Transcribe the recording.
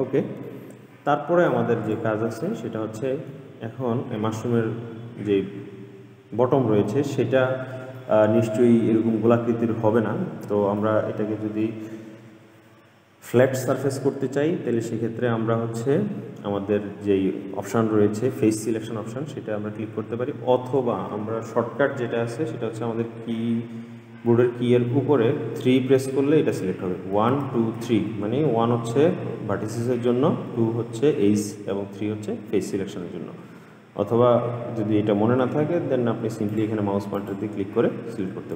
ওকে, তারপরে আমাদের যে কাজ আছে সেটা হচ্ছে এখন মাশরুমের যে বটম রয়েছে সেটা নিশ্চয়ই এরকম গোলাকৃতির হবে না। তো আমরা এটাকে যদি ফ্ল্যাট সারফেস করতে চাই তাহলে সেক্ষেত্রে আমরা হচ্ছে আমাদের যেই অপশান রয়েছে ফেস সিলেকশন অপশান সেটা আমরা ক্লিক করতে পারি, অথবা আমরা শর্টকাট যেটা আছে সেটা হচ্ছে আমাদের কিবোর্ডের কিয়ের উপরে 3 প্রেস করলে এটা সিলেক্ট হবে। 1 2 3 মানে 1 হচ্ছে ভার্টিসিসের জন্য, 2 হচ্ছে এইজ এবং 3 হচ্ছে ফেস সিলেকশনের জন্য। অথবা যদি এটা মনে না থাকে দেন আপনি সিম্পলি এখানে মাউস পয়েন্টার দিয়ে ক্লিক করে সিলেক্ট করতে পারেন।